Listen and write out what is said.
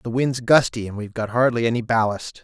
The wind's gusty and we've got hardly any ballast.